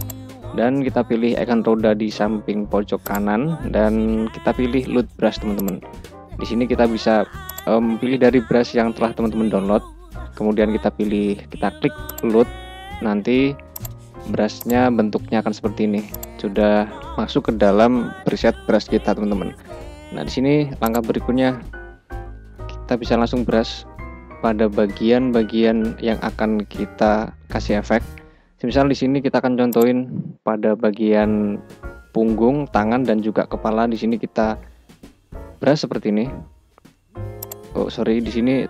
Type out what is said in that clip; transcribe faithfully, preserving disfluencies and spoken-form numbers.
dan kita pilih icon roda di samping pojok kanan dan kita pilih load brush teman-teman. Di sini kita bisa um, pilih dari brush yang telah teman-teman download, kemudian kita pilih, kita klik load, nanti brushnya bentuknya akan seperti ini, sudah masuk ke dalam preset brush kita teman-teman. Nah di sini langkah berikutnya kita bisa langsung brush pada bagian-bagian yang akan kita kasih efek. Misal di sini kita akan contohin pada bagian punggung, tangan dan juga kepala. Di sini kita brush seperti ini. Oh sorry, di sini